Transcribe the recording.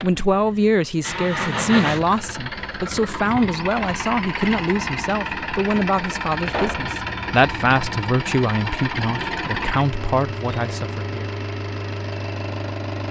When 12 years he scarce had seen, I lost him, but so found as well I saw he could not lose himself, but went about his father's business. That fast to virtue I impute not, or count part of what I suffer here.